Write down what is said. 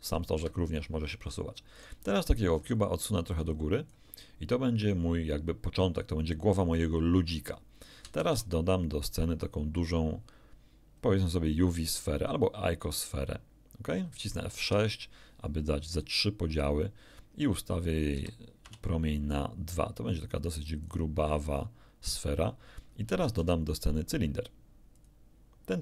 sam stożek również może się przesuwać. Teraz takiego cube'a odsunę trochę do góry i to będzie mój jakby początek, to będzie głowa mojego ludzika. Teraz dodam do sceny taką dużą, powiedzmy sobie UV sferę albo icosferę. Okay? Wcisnę F6, aby dać ze 3 podziały i ustawię jej promień na 2. To będzie taka dosyć grubawa sfera. I teraz dodam do sceny cylinder. Ten